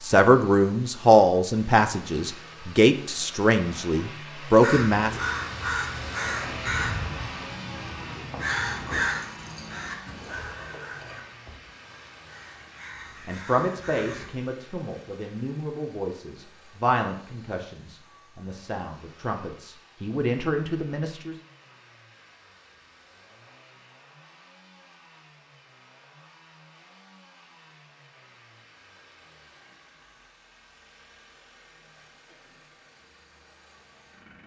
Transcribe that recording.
Severed rooms, halls, and passages gaped strangely, broken masks. And from its base came a tumult of innumerable voices, violent concussions, and the sound of trumpets. He would enter into the minister's